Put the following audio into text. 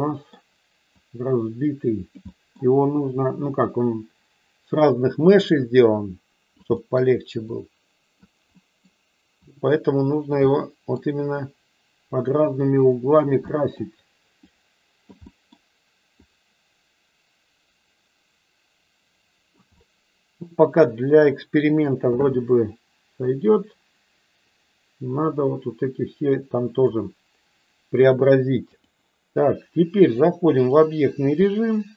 разбитый. Его нужно, ну как, он с разных мешей сделан, чтобы полегче был. Поэтому нужно его вот именно под разными углами красить. Пока для эксперимента вроде бы сойдет. Надо вот эти все там тоже преобразить. Так, теперь заходим в объектный режим.